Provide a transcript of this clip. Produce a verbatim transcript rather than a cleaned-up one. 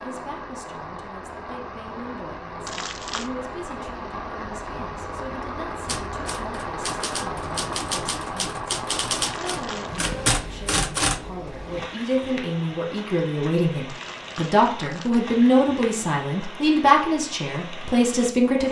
His back was turned towards the big bay window at once, and he was busy trying to warm his hands, so he did not see the two small faces looking at him with where Edith and Amy were eagerly awaiting him. The doctor, who had been notably silent, leaned back in his chair, placed his fingertips